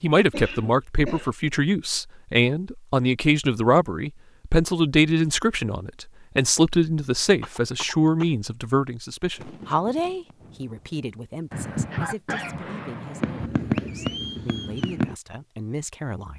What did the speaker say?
He might have kept the marked paper for future use, and, on the occasion of the robbery, penciled a dated inscription on it, and slipped it into the safe as a sure means of diverting suspicion. Holiday? He repeated with emphasis, as if disbelieving his own ears. When Lady Augusta and Miss Caroline